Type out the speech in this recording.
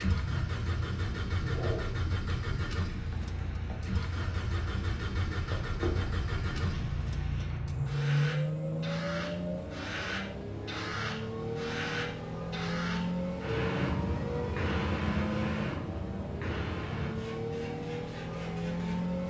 (no speech)